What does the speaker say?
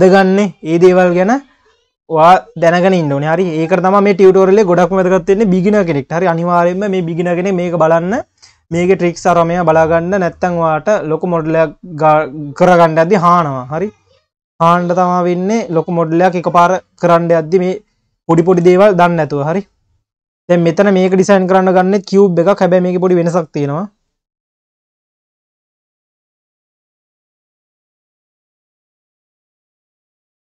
ගන්නේ ඒ දේවල් ගැන ඔයා දැනගෙන ඉන්න ඕනේ. හරි. ඒකට තමයි මේ ටියුටෝරියල් එක ගොඩක්ම වැදගත් වෙන්නේ බිගිනර් කෙනෙක්ට. හරි. අනිවාර්යයෙන්ම මේ බිගිනර් කෙනෙක් මේක බලන්න. මේකේ ට්‍රික්ස් අරමයා බලා ගන්න නැත්නම් ඔයාට ලොකු මොඩල් එකක් කරගන්න යද්දි හානවා. හරි. හාන්න තමයි වෙන්නේ ලොකු මොඩල් එකක් එකපාර කරන්න යද්දි මේ පොඩි දේවල් දන්නේ නැතුව. හරි. දැන් මෙතන මේක ඩිසයින් කරන්න ගන්නෙත් කියුබ් එකක්. හැබැයි මේකේ පොඩි වෙනසක් තියෙනවා.